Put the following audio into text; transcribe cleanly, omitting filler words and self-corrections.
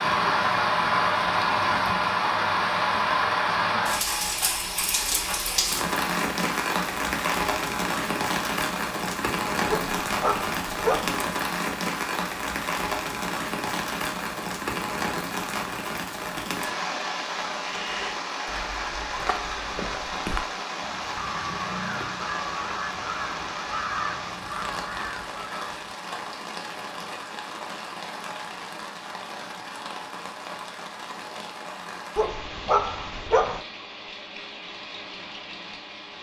(no speech)